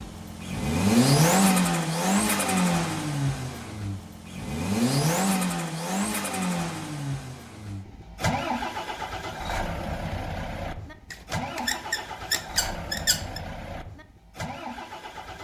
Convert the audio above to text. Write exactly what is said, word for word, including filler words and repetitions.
(no speech)